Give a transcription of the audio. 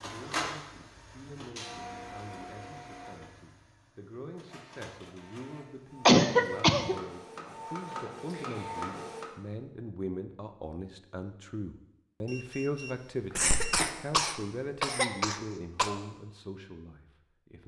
The growing success of the rule of the people around the world proves that fundamentally men and women are honest and true. Many fields of activity count for relatively little in home and social life.